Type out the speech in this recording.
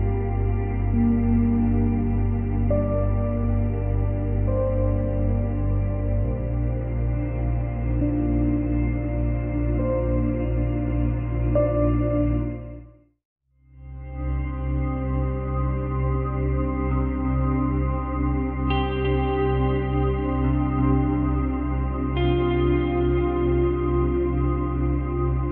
(no speech)